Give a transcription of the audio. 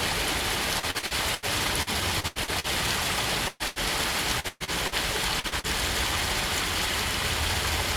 (no speech)